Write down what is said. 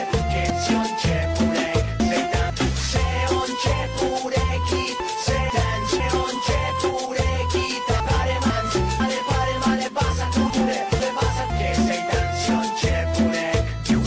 (no speech)